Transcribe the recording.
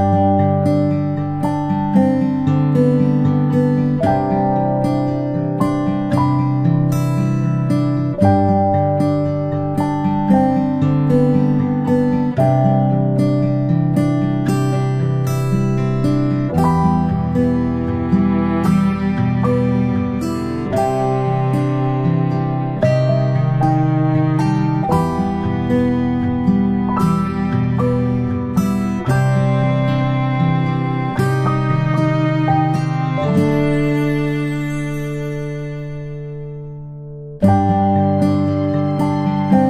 (no speech)